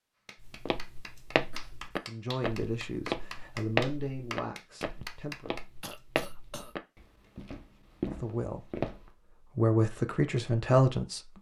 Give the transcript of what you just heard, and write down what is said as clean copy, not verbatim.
enjoying their issues, and the mundane wax temperate of the will, wherewith the creature's of intelligence